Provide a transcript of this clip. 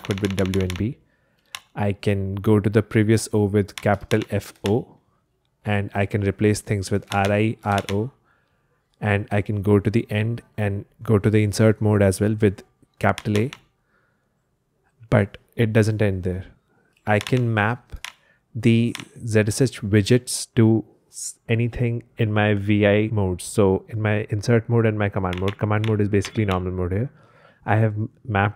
quit with WNB. I can go to the previous O with capital FO, and I can replace things with RI, RO, and I can go to the end and go to the insert mode as well with capital A, but it doesn't end there. I can map the ZSH widgets to anything in my VI modes. So in my insert mode and my command mode is basically normal mode here. I have mapped